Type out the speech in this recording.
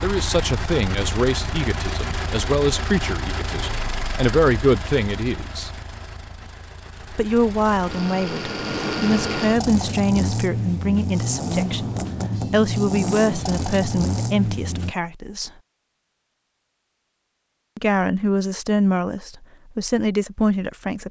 There is such a thing as race egotism, as well as creature egotism, and a very good thing it is. But you are wild and wayward. You must curb and strain your spirit and bring it into subjection, else you will be worse than a person with the emptiest of characters. Garin, who was a stern moralist, was certainly disappointed at Frank's